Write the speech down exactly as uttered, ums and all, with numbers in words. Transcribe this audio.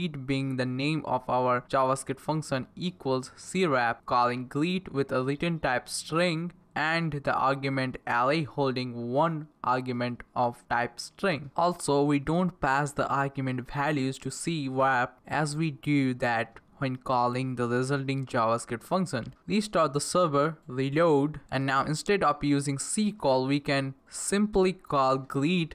greet being the name of our JavaScript function equals crap, calling greet with a return type string and the argument array holding one argument of type string. Also, we don't pass the argument values to crap as we do that when calling the resulting JavaScript function. Restart the server, reload, and now instead of using call, we can simply call greet